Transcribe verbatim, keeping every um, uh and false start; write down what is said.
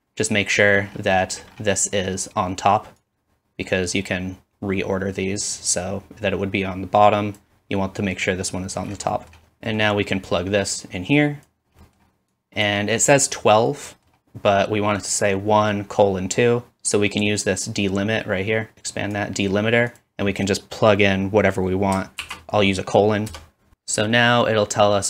Just make sure that this is on top, because you can reorder these so that it would be on the bottom. You want to make sure this one is on the top. And now we can plug this in here. And it says twelve, but we want it to say one colon two. So we can use this delimit right here, expand that delimiter, and we can just plug in whatever we want. I'll use a colon. So now it'll tell us